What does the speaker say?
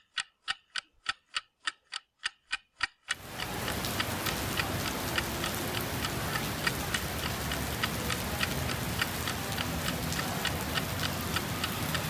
(no speech)